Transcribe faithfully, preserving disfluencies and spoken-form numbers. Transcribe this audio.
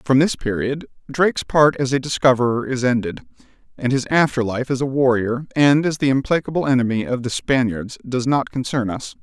From this period, Drake's part as a discoverer is ended, and his afterlife as a warrior and as the implacable enemy of the Spaniards does not concern us.